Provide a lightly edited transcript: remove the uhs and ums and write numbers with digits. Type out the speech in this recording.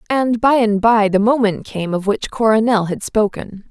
And by the moment came of which Coronel had spoken.